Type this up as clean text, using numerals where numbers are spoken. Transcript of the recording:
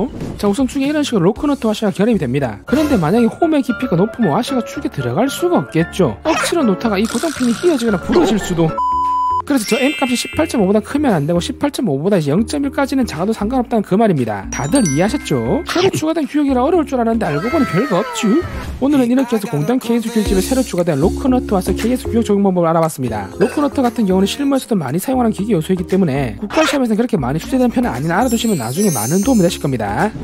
자, 우선 축에 이런 식으로 로크너트 와셔가 결합이 됩니다. 그런데 만약에 홈의 깊이가 높으면 와셔가 축에 들어갈 수가 없겠죠. 억지로 놓다가 이 고정핀이 휘어지거나 부러질 수도. 그래서 저 M값이 18.5보다 크면 안되고 18.5보다 0.1까지는 작아도 상관없다는 그 말입니다. 다들 이해하셨죠? 새로 추가된 규격이라 어려울 줄 알았는데 알고 보니 별거 없죠? 오늘은 이렇게 해서 공단 KS 규격집에 새로 추가된 로크너트 와서 KS 규격 적용 방법을 알아봤습니다. 로크너트 같은 경우는 실무에서도 많이 사용하는 기기 요소이기 때문에 국가시험에서는 그렇게 많이 출제되는 편은 아니나 알아두시면 나중에 많은 도움이 되실 겁니다.